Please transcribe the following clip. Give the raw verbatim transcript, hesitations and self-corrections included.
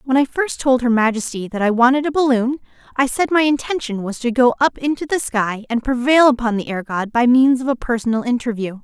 When I first told Her Majesty that I wanted a balloon, I said my intention was to go up into the sky and prevail upon the air god by means of a personal interview.